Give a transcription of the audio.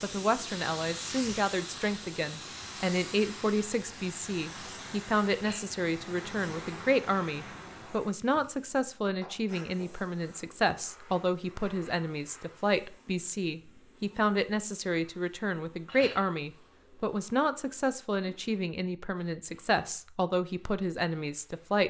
But the Western allies soon gathered strength again, and in 846 BC, he found it necessary to return with a great army, but was not successful in achieving any permanent success. Although he put his enemies to flight, BC, he found it necessary to return with a great army, but was not successful in achieving any permanent success. Although he put his enemies to flight.